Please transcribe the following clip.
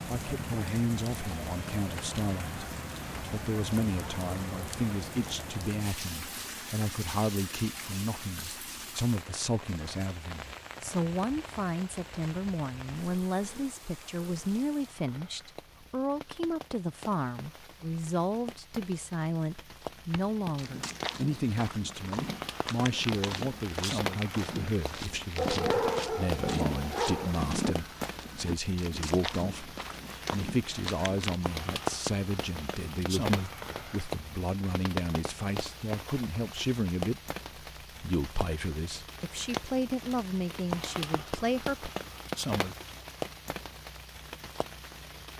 I kept my hands off him on account of Starlight, but there was many a time my fingers itched to be at him, and I could hardly keep from knocking some of the sulkiness out of him. So one fine September morning, when Leslie's picture was nearly finished, Earl came up to the farm, resolved to be silent no longer. Anything happens to me, my share of what there is I give to her if she will take it. Never mind, Dick Marston, says he as he walked off, and he fixed his eyes on me, that savage and deadly looking, with the blood running down his face, so I couldn't help shivering a bit. You'll pay for this. If she played at lovemaking, she would play her... Somebody.